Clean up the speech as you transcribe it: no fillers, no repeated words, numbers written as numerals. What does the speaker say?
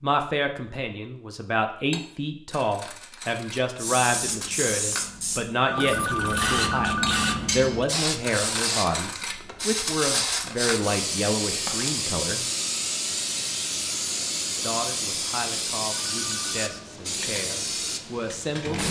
My fair companion was about 8 feet tall, having just arrived at maturity, but not yet to her full height. There was no hair on their bodies, which were of very light yellowish-green color, dotted with highly carved wooden desks and chairs, were assembled